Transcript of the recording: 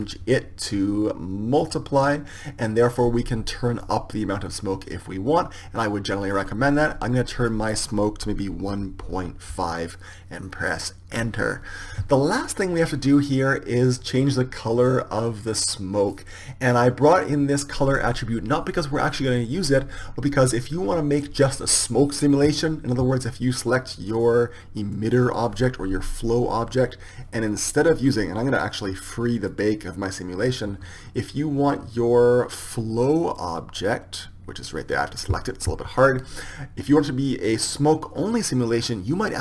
it to multiply, and therefore we can turn up the amount of smoke if we want, and I would generally recommend that. I'm going to turn my smoke to maybe 1.5 and press enter. The last thing we have to do here is change the color of the smoke, and I brought in this color attribute not because we're actually going to use it, but because if you want to make just a smoke simulation, in other words, if you select your emitter object or your flow object, and instead of using, and I'm going to actually free the bake of my simulation, if you want your flow object, which is right there, I have to select it, it's a little bit hard. If you want it to be a smoke only simulation, you might